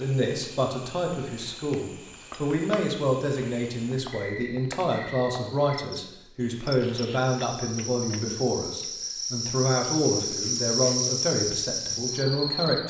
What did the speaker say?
than this but a type of his school, for we may as well designate in this way the entire class of writers whose poems are bound up in the volume before us, and throughout all of whom there runs a very perceptible general character.